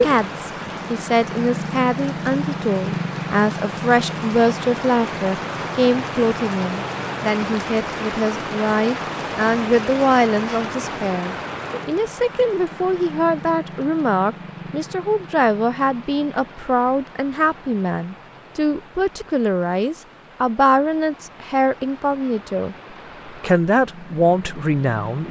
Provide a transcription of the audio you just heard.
"Cads!" he said in a scathing undertone, as a fresh burst of laughter came floating in. Then he hit with his right, and with the violence of despair. In a second before he heard that remark, Mr. Hoopdriver had been a proud and happy man. To particularize, a baronet's heir incognito. "Can that want renown